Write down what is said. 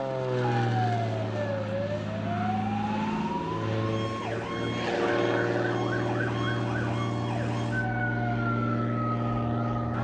(no speech)